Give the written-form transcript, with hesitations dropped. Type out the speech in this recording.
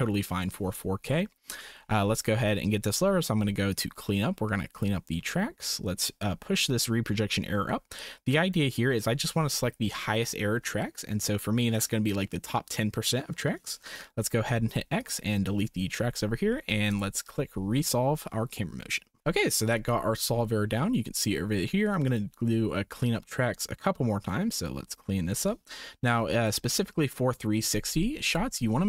totally fine for 4K. Let's go ahead and get this lower. So I'm going to go to clean up. We're going to clean up the tracks. Let's push this reprojection error up. The idea here is I just want to select the highest error tracks. And so for me, that's going to be like the top 10% of tracks. Let's go ahead and hit X and delete the tracks over here. And let's click resolve our camera motion. Okay, so that got our solve error down. You can see over here, I'm going to do a clean up tracks a couple more times. So let's clean this up. Now, specifically for 360 shots, you want to